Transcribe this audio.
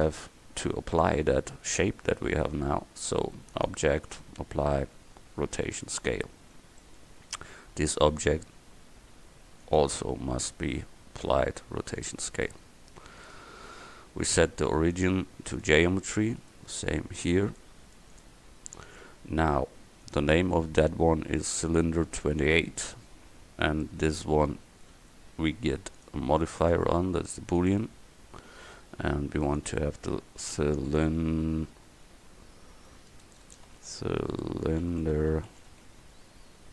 have to apply that shape that we have now. So object, apply rotation scale. This object also must be applied rotation scale. We set the origin to geometry, same here. Now the name of that one is cylinder 28, and this one we get a modifier on, that's the boolean, and we want to have the cylinder 28